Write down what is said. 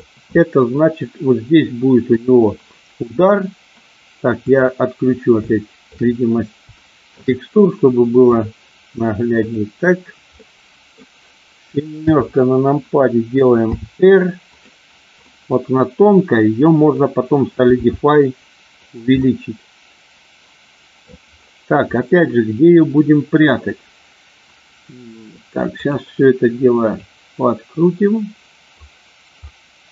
Это значит, вот здесь будет у него удар. Так, я отключу опять видимость текстур, чтобы было нагляднее. Так, семерка на нампаде, делаем R. Вот на тонкой, ее можно потом Solidify увеличить. Так, опять же, где ее будем прятать? Так, сейчас все это дело подкрутим.